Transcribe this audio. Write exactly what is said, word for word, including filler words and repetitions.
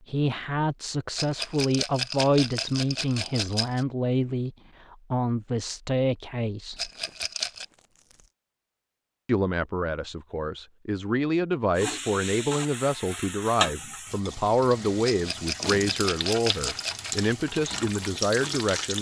he had successfully avoided meeting his landlady on the staircase. The apparatus, of course, is really a device for enabling a vessel to derive from the power of the waves which raise her and roll her an impetus in the desired direction